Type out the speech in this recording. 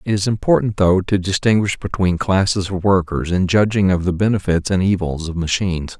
It is important, though, to distinguish between classes of workers in judging of the benefits and evils of machines.